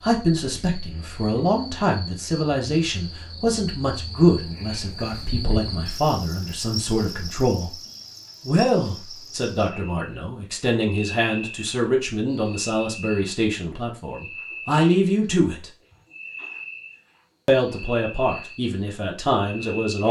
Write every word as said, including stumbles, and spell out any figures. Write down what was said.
I'd been suspecting for a long time that civilization wasn't much good unless it got people like my father under some sort of control. Well, said Doctor Martineau, extending his hand to Sir Richmond on the Salisbury Station platform, I leave you to it. Failed to play a part, even if at times it was an